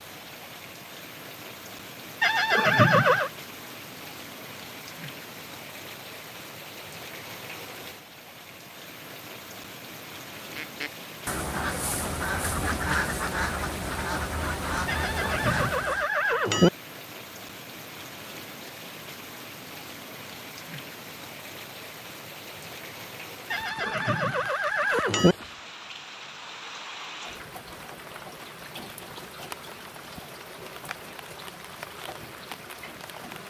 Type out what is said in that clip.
(no speech)